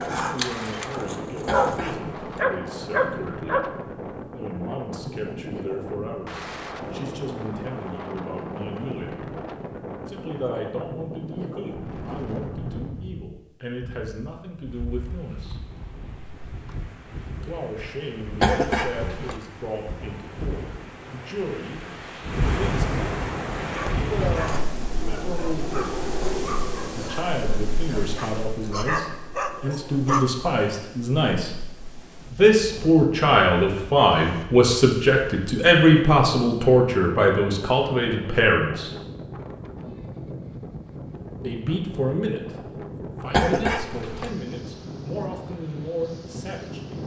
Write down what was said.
Grace said quickly. Mom's kept you there for hours. She's just been telling you about me and you lately. Simply that I don't want to do good. I want to do evil. And it has nothing to do with illness. To our shame, the next sad case brought into court. Jury, please come. Memorable verdict. A child with fingers cut off is nice, and to be despised is nice. This poor child of 5 was subjected to every possible torture by those cultivated parents. They beat for a minute, for 5 minutes, for 10 minutes, more often and more savagely.